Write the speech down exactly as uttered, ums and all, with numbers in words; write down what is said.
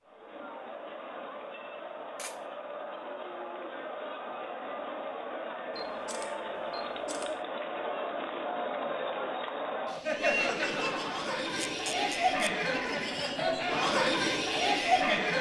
(no speech)